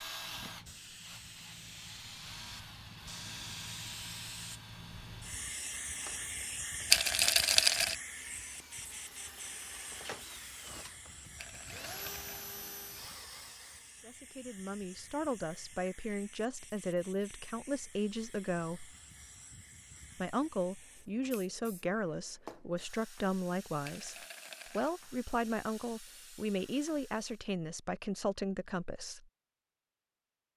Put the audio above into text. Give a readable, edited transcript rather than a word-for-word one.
Desiccated mummy startled us by appearing just as it had lived countless ages ago. My uncle, usually so garrulous, was struck dumb likewise. "Well," replied my uncle, "we may easily ascertain this by consulting the compass."